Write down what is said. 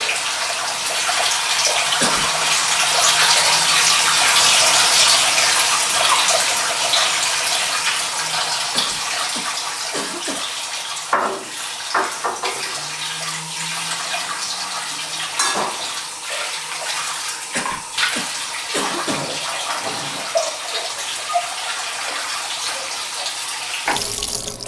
(no speech)